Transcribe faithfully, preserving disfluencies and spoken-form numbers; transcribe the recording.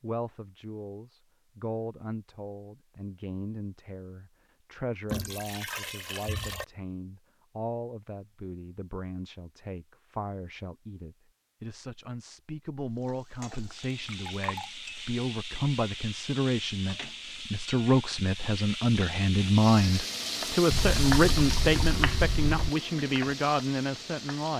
wealth of jewels, gold untold, and gained in terror, treasure at last which his life obtained. All of that booty the brand shall take, fire shall eat it. It is such unspeakable moral compensation to Wegg to be overcome by the consideration that Mister Rokesmith has an underhanded mind. To a certain written statement respecting not wishing to be regarded in a certain light.